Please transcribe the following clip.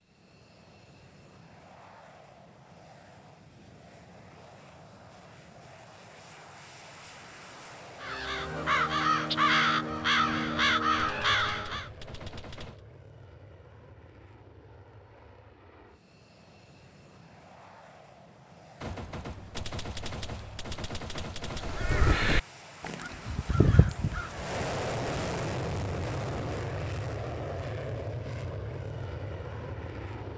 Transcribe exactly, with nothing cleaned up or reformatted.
(no speech)